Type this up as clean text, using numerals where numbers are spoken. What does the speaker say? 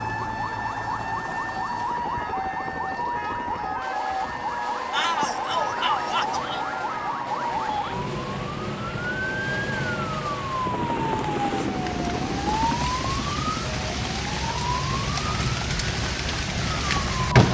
(no speech)